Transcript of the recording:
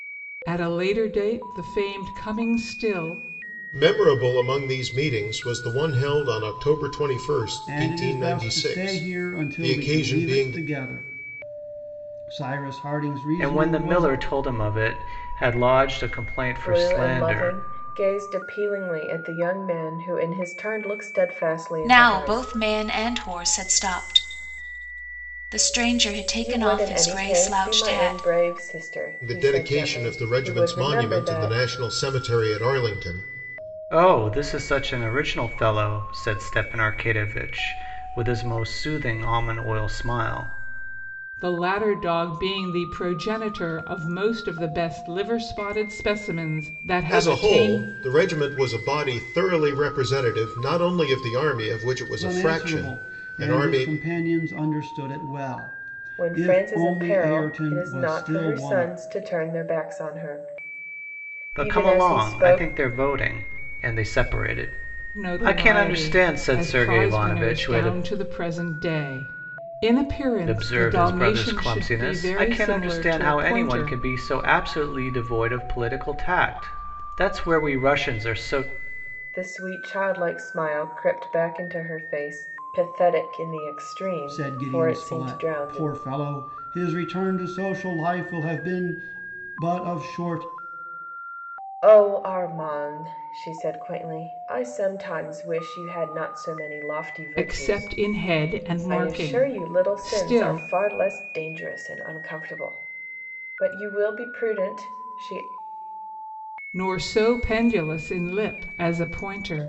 At a later date, the famed Coming Still. Memorable among these meetings was the one held on October 21st, 1896, the occasion being together. Cyrus Harding's reason, and when the miller told him of it, had lodged a complaint for slander. Gazed appealingly at the young man, who in his turn looked steadfastly. Now both man and horse had stopped. The stranger had taken off his gray slouched hat. The dedication of the regiment's monument in the National Cemetery at Arlington. "Oh, this is such an original fellow," said Stepan Arkadyevitch, with his most soothing almond oil smile. The latter dog being the progenitor of most of the best liver-spotted specimens that have attained. As a whole, the regiment was a body thoroughly representative not only of the army of which it was a fraction, an army. His companions understood it well. When France is in peril, it is not for her sons to turn their backs on her. But come along, I think they're voting. And they separated. I can't understand, said Sergey Ivanovich, down to the present day. In appearance, observed his brother's clumsiness. I can't understand how anyone can be so absolutely devoid of political tact. That's where we Russians are so... The sweet childlike smile crept back into her face, pathetic in the extreme, said for it seemed drowned. Poor fellow, his return to social life will have been but of short... Oh, Armand, she said quaintly, I sometimes wish you had not so many lofty virtues. Except in head and marking. I assure you little sins are far less dangerous and uncomfortable. But you will be prudent, nor so pendulous in lip as a pointer.